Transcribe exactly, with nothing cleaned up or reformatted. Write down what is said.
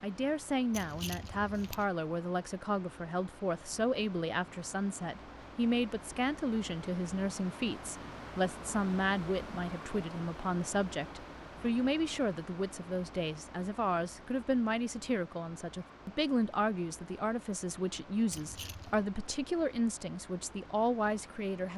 I dare say now, in that tavern parlour where the lexicographer held forth so ably after sunset, he made but scant allusion to his nursing feats, lest some mad wit might have twitted him upon the subject, for you may be sure that the wits of those days, as of ours, could have been mighty satirical on such a thing. Bigland argues that the artifices which it uses are the particular instincts which the all-wise Creator has